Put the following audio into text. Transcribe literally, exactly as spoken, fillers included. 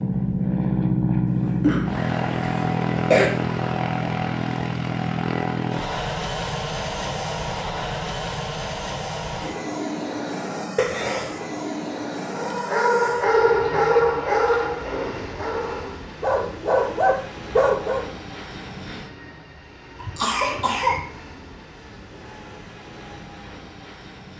(no speech)